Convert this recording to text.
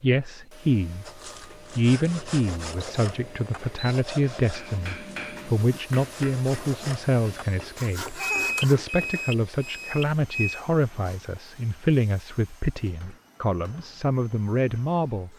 Yes, he, even he, was subject to the fatality of destiny, from which not the immortals themselves can escape, and the spectacle of such calamities horrifies us in filling us with pity. Columns, some of them red marble,